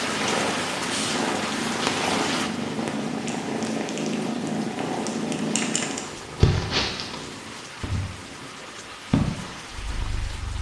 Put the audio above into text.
(no speech)